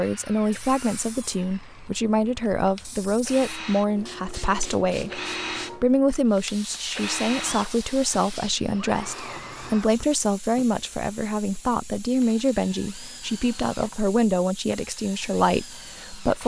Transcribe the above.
words and only fragments of the tune, which reminded her of "The roseate morn hath passed away." Brimming with emotions, she sang it softly to herself as she undressed, and blamed herself very much for ever having thought that dear Major Benjy. She peeped out of her window when she had extinguished her light, but for